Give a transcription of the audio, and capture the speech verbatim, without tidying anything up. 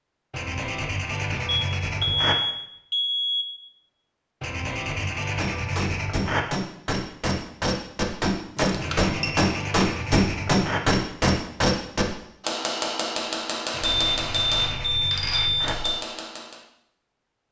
(no speech)